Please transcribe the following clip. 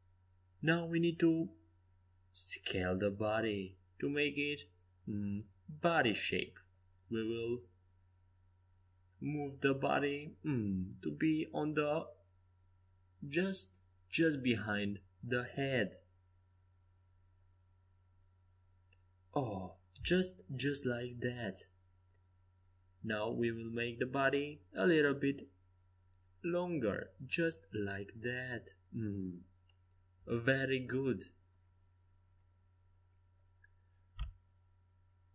Now we need to scale the body to make it body shape. We will move the body to be on the just behind the head. Oh, just like that. Now we will make the body a little bit longer, just like that. Very good.